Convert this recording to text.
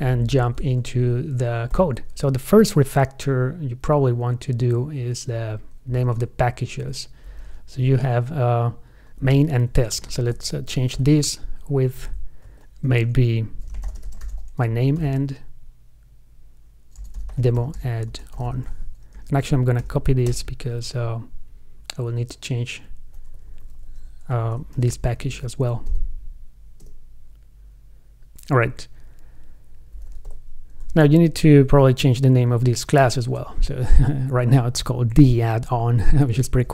and jump into the code. So the first refactor you probably want to do is the name of the packages. So you have main and test. So let's change this with maybe my name and demo add-on. And actually I'm gonna copy this because I will need to change this package as well. All right. Now you need to probably change the name of this class as well. So right now it's called the add-on, which is pretty cool.